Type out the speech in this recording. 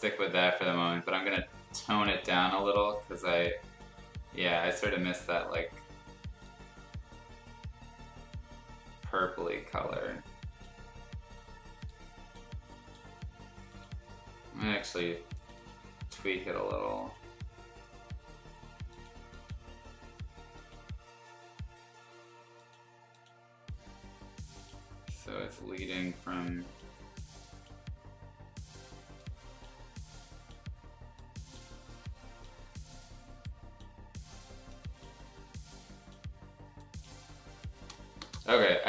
stick with that for the moment, but I'm gonna tone it down a little because I sort of miss that like purpley color. I'm gonna actually tweak it a little. So it's leading from okay.